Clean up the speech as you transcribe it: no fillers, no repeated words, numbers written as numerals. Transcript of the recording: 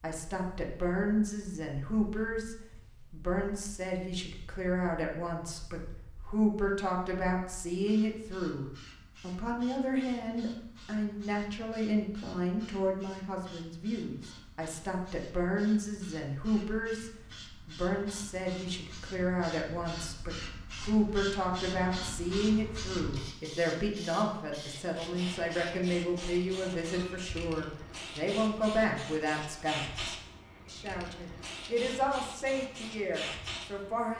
I stopped at Burns's and Hooper's. Burns said he should clear out at once, but Hooper talked about seeing it through. Upon the other hand, I'm naturally inclined toward my husband's views. I stopped at Burns's and Hooper's. Burns said he should clear out at once, but Hooper talked about seeing it through. If they're beaten off at the settlements, I reckon they will pay you a visit for sure. They won't go back without scouts. Shouted, "It is all safe here, so far